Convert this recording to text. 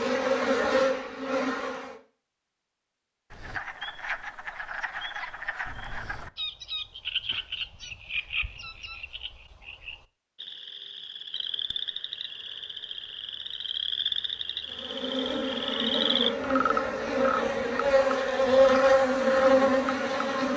(no speech)